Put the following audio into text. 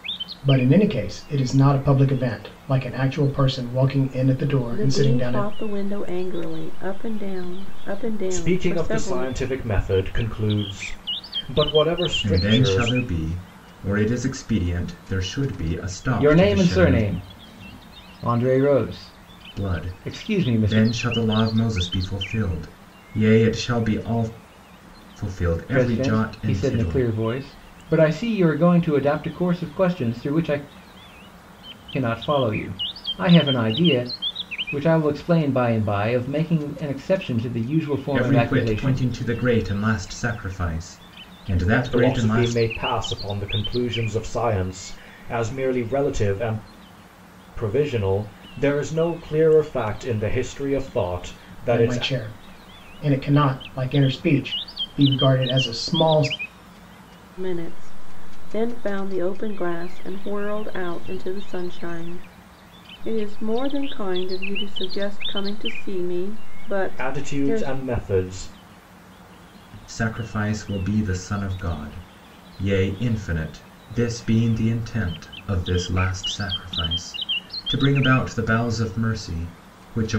But in any case, it is not a public event, like an actual person walking in at the door and sitting down at the window angrily, up and down, Speaking of the scientific method, concludes, but whatever strictures... And then shall there be, or it is expedient, there should be a stop. Your name and surname? Andre Rose. Blood. Excuse me, Mr. Then shall the law of Moses be fulfilled. Yea, it shall be all fulfilled, every jot and tittle. He said in a clear voice. But I see you are going to adopt a course of questions through which I cannot follow you. I have an idea, which I will explain by and by, of making an exception to the usual form of accusation. Every whit pointing to the great and last sacrifice. And that great and last... may pass upon the conclusions of science as merely relative and provisional. There is no clearer fact in the history of thought that it's... my chair. And it cannot, like inner speech, be regarded as a small... minutes, then found the open glass and whirled out into the sunshine. It is more than kind of you to suggest coming to see me, but... attitudes and methods. Sacrifice will be the Son of God, yea, infinite, this being the intent of this last sacrifice, to bring about the bowels of mercy, which